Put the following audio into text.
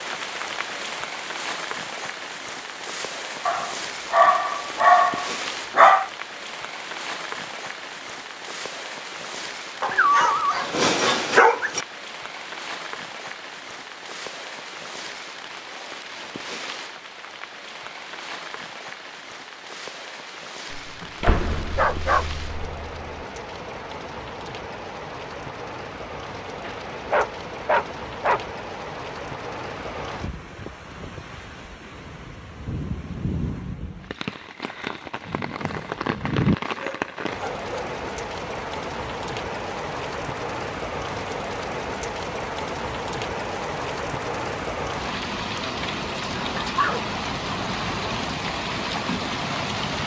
(no speech)